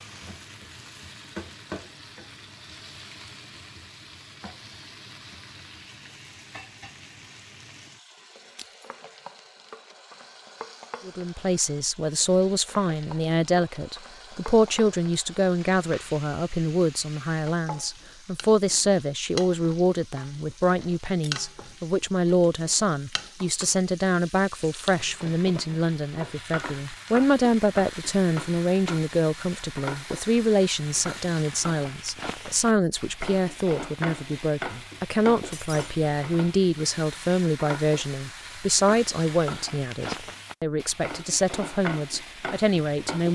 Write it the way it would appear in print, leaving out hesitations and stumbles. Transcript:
Woodland places where the soil was fine and the air delicate, the poor children used to go and gather it for her up in the woods on the higher lands, and for this service she always rewarded them with bright new pennies, of which my lord, her son, used to send her down a bagful fresh from the mint in London every February. When Madame Babette returned from arranging the girl comfortably, the three relations sat down in silence, a silence which Pierre thought would never be broken. "I cannot," replied Pierre, who indeed was held firmly by Virginie. "Besides, I won't," he added. They were expected to set off homewards, at any rate no